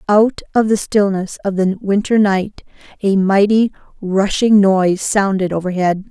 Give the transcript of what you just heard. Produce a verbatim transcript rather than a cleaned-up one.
Out of the stillness of the winter night, a mighty, rushing noise sounded overhead.